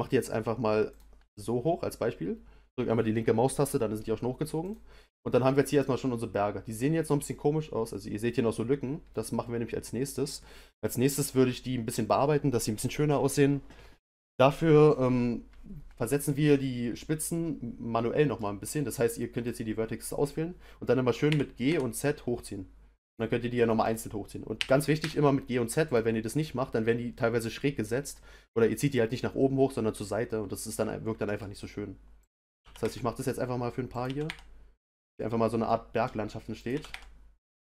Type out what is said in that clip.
mache die jetzt einfach mal so hoch als Beispiel. Drücke einmal die linke Maustaste, dann sind die auch schon hochgezogen. Und dann haben wir jetzt hier erstmal schon unsere Berge. Die sehen jetzt noch ein bisschen komisch aus. Also ihr seht hier noch so Lücken. Das machen wir nämlich als nächstes. Als nächstes würde ich die ein bisschen bearbeiten, dass sie ein bisschen schöner aussehen. Dafür versetzen wir die Spitzen manuell nochmal ein bisschen. Das heißt, ihr könnt jetzt hier die Vertices auswählen und dann immer schön mit G und Z hochziehen. Und dann könnt ihr die ja nochmal einzeln hochziehen. Und ganz wichtig, immer mit G und Z, weil wenn ihr das nicht macht, dann werden die teilweise schräg gesetzt. Oder ihr zieht die halt nicht nach oben hoch, sondern zur Seite. Und das ist dann, wirkt dann einfach nicht so schön. Das heißt, ich mache das jetzt einfach mal für ein paar hier. Einfach mal so eine Art Berglandschaft entsteht.